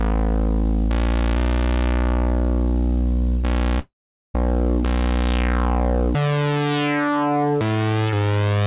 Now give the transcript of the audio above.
(no speech)